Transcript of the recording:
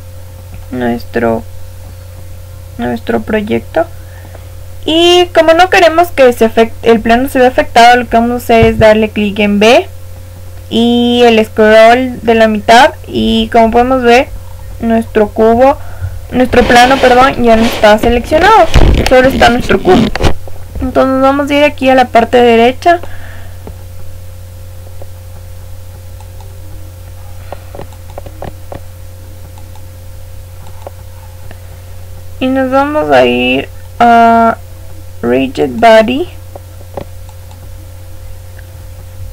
nuestro proyecto. Y como no queremos que el plano se vea afectado, lo que vamos a hacer es darle clic en B y el scroll de la mitad, y como podemos ver, nuestro plano, ya no está seleccionado, solo está nuestro cubo. Entonces vamos a ir aquí a la parte derecha y nos vamos a ir a Rigid Body